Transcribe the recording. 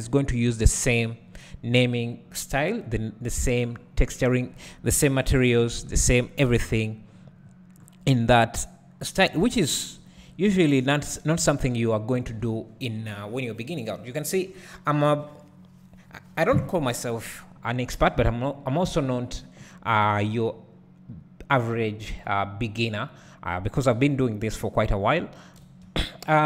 is going to use the same naming style, the same texturing, the same materials, the same everything in that style, which is usually not something you are going to do in when you're beginning out. You can see I don't call myself an expert, but I'm also not your average beginner because I've been doing this for quite a while.